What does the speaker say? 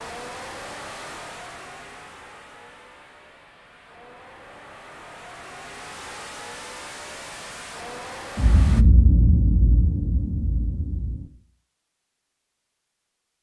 (no speech)